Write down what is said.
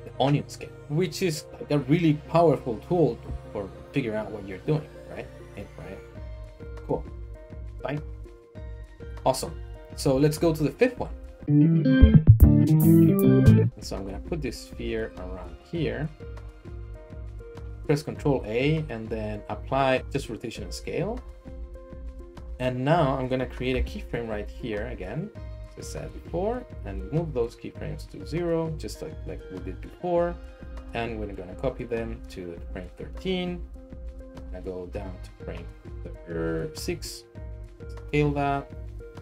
the onion skin, which is like a really powerful tool for figuring out what you're doing, right? Right. Cool. Fine. Awesome. So let's go to the fifth one. So I'm going to put this sphere around here. Press Ctrl A and then apply just rotation and scale. And now I'm going to create a keyframe right here again, as I said before, and move those keyframes to 0, just like we did before. And we're going to copy them to frame 13. I'm going to go down to frame 6, scale that,